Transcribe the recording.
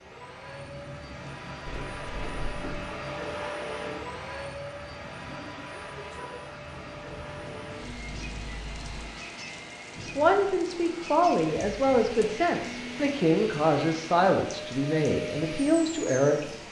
Why let them speak folly as well as good sense? The king causes silence to be made, and appeals to Eric